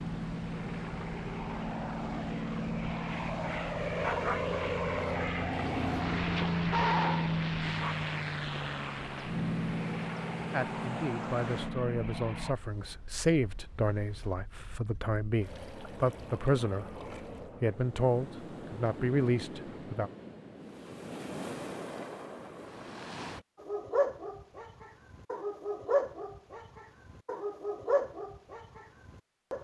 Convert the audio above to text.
Had, indeed, by the story of his own sufferings, saved Darnay's life for the time being. But the prisoner, he had been told, could not be released without.